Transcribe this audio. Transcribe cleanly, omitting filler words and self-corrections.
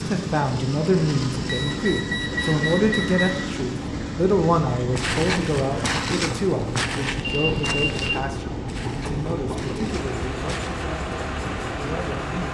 found another means of getting food, so in order to get at the truth, little One-Eye was told to go out to the Two-Eye, which drove the goat to pasture, to notice particularly